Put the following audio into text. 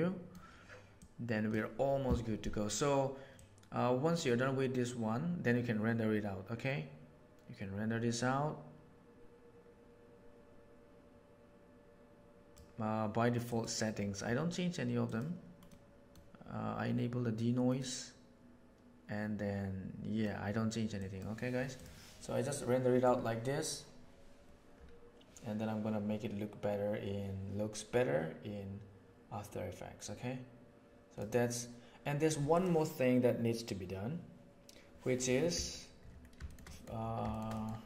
then we're almost good to go. So once you're done with this one, then you can render it out. Okay, you can render this out. By default settings, I don't change any of them. I enable the denoise, and then yeah, I don't change anything. Okay guys, so I just render it out like this, and then I'm gonna make it look better in After Effects. Okay, so there's one more thing that needs to be done, which is